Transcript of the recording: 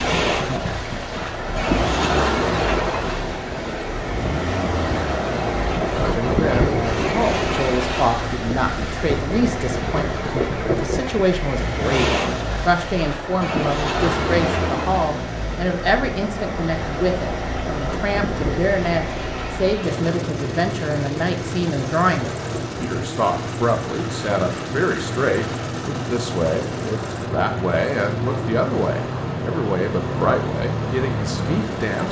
Did not betray the least disappointment. The situation was a grave one. Rashke informed him of his disgrace in the hall and of every incident connected with it, from the tramp to the baronet, save Miss Middleton's adventure and the night scene in the drawing room. Peter stopped abruptly, sat up very straight, looked this way, looked that way, and looked the other way. Every way but the right way, getting his feet damped